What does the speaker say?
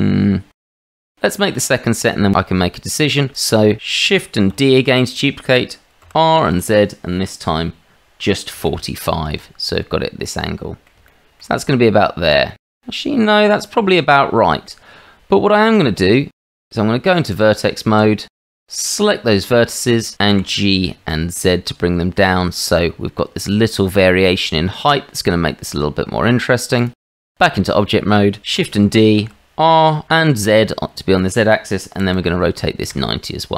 Let's make the second set and then I can make a decision. So Shift and D again to duplicate, R and Z, and this time just 45. So I've got it at this angle. So that's going to be about there. Actually, no, that's probably about right. But what I am going to do is I'm going to go into vertex mode, select those vertices and G and Z to bring them down. So we've got this little variation in height that's going to make this a little bit more interesting. Back into object mode, Shift and D, R and Z to be on the Z axis, and then we're going to rotate this 90 as well.